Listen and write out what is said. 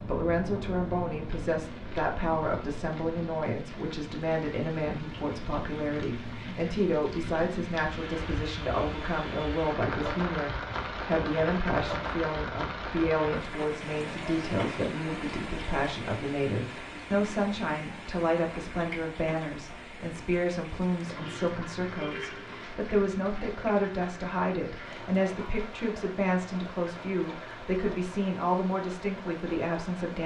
But Lorenzo Tornabuoni possessed that power of dissembling annoyance which is demanded in a man who courts popularity, and Tito, besides his natural disposition to overcome ill will by good humor, had the unimpassioned feeling of the alien towards names and details that moved the deepest passion of the native. No sunshine to light up the splendor of banners, and spears and plumes and silken surcoats, but there was no thick cloud of dust to hide it, and as the picked troops advanced into close view, they could be seen all the more distinctly for the absence of